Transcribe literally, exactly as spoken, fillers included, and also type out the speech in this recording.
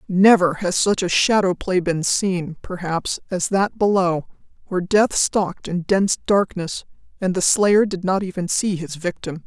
Never has such a shadow play been seen, perhaps, as that below, where death stalked in dense darkness, and the slayer did not even see his victim.